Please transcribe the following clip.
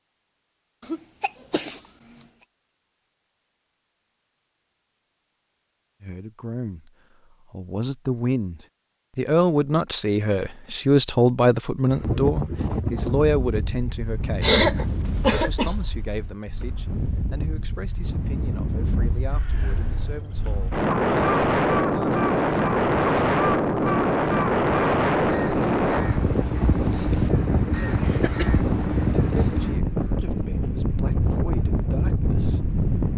Heard a groan. Or was it the wind? The Earl would not see her, she was told by the footman at the door. His lawyer would attend to her case. It was Thomas who gave the message, and who expressed his opinion of her freely afterward in the servants' hall. To Devonshire it would have been as black void and darkness.